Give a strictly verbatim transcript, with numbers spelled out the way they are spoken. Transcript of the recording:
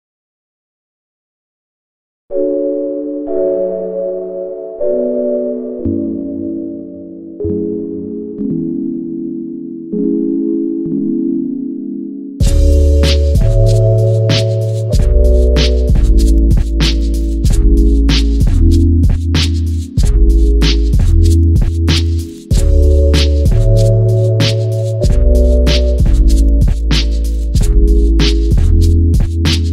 (no speech)